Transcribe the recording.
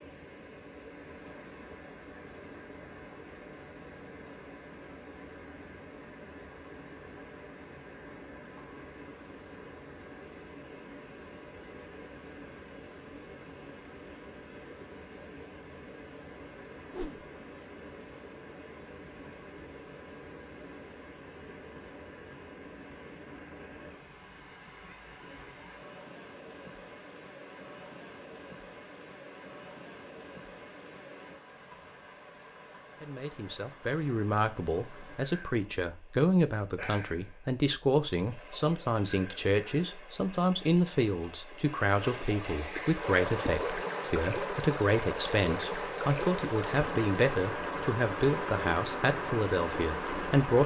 Had made himself very remarkable as a preacher, going about the country and discoursing, sometimes in churches, sometimes in the fields, to crowds of people, with great effect. Here, at a great expense, I thought it would have been better to have built the house at Philadelphia, and brought